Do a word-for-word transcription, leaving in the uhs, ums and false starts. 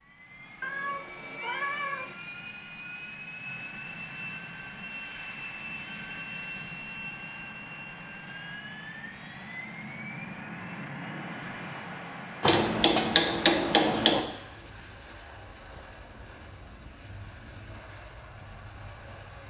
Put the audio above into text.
(no speech)